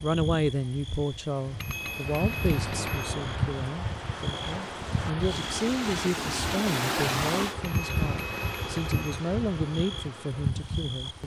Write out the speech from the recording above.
Run away then, you poor child. The wild beasts will soon kill him, and yet it seemed as if the stone had been rolled from his heart, since it was no longer needful for him to kill her.